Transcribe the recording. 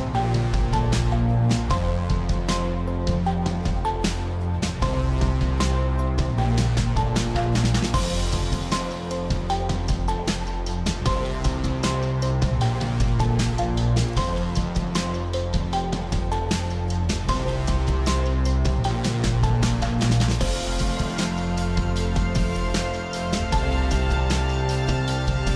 (no speech)